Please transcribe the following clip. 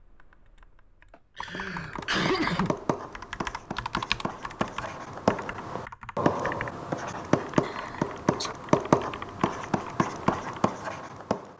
(no speech)